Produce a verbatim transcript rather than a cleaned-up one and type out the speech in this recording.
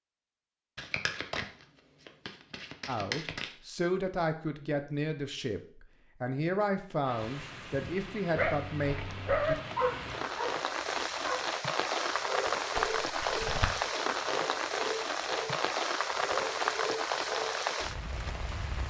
out so that I could get near the ship. And here I found that if we had not made